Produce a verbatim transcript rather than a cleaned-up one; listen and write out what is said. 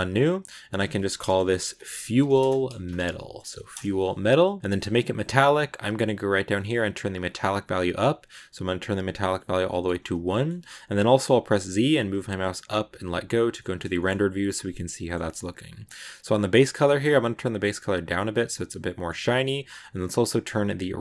new, and I can just call this fuel metal. So fuel metal, and then to make it metallic, I'm going to go right down here and turn the metallic value up. So I'm going to turn the metallic value all the way to one, and then also I'll press Z and move my mouse up and let go to go into the rendered view so we can see how that's looking. So on the base color here, I'm going to turn the base color down a bit so it's a bit more shiny, and let's also turn the